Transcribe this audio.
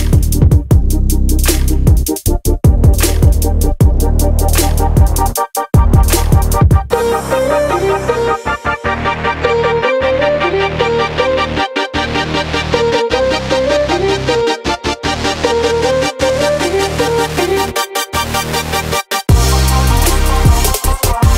(no speech)